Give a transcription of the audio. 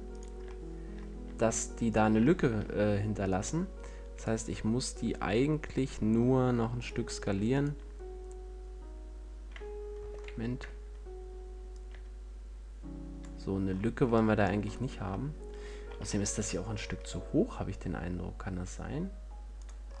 dass die da eine Lücke hinterlassen. Das heißt, ich muss die eigentlich nur noch ein Stück skalieren. Moment. So, eine Lücke wollen wir da eigentlich nicht haben. Außerdem ist das hier auch ein Stück zu hoch, habe ich den Eindruck. Kann das sein?